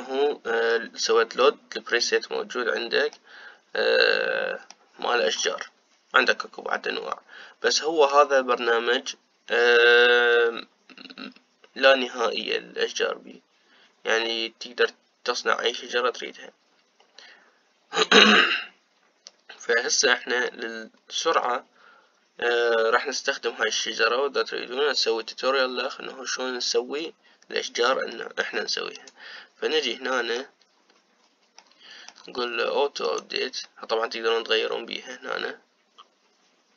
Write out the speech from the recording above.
هو سويت لود البريسيت موجود عندك مال أشجار، عندك اكو بعد أنواع، بس هو هذا البرنامج لا نهائية الأشجار بيه، يعني تقدر تصنع أي شجرة تريدها. فهسه احنا للسرعة راح نستخدم هاي الشجرة، وإذا تريدون نسوي توتوريال لاخ انه شلون نسوي الأشجار انه احنا نسويها. فنجي هنا نقول اوتو ابديت، طبعا تقدرون تغيرون بيها هنا